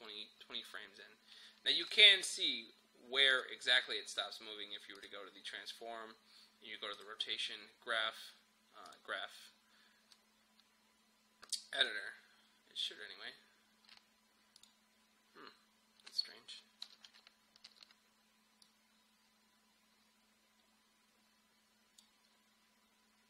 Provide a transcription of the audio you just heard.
20 frames in. Now you can see where exactly it stops moving if you were to go to the transform, you go to the rotation graph editor. It should anyway. That's strange.